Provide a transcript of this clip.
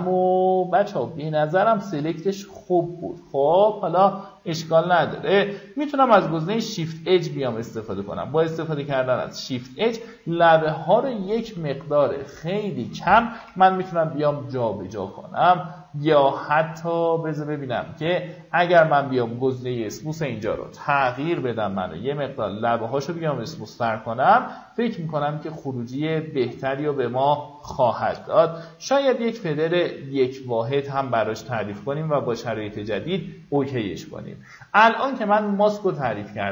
اما بچه‌ها به نظرم سلکتش خوب بود. خب حالا اشکال نداره، میتونم از گزینه شیفت اج بیام استفاده کنم. با استفاده کردن از شیفت اج لبه ها رو یک مقدار خیلی کم من میتونم بیام جابجا کنم، یا حتی بذار ببینم که اگر من بیام گزینه اسموس اینجا رو تغییر بدم، من یه مقدار لبه هاشو بیام اسموس تر کنم، فکر میکنم که خروجی بهتری رو به ما خواهد داد. شاید یک فدر یک واحد هم براش تعریف کنیم و با شرایط جدید اوکیش کنیم. الان که من ماسک رو تعریف کردم